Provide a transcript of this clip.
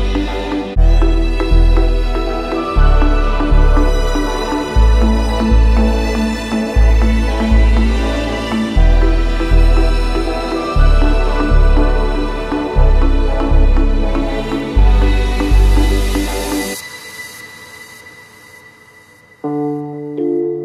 (no speech)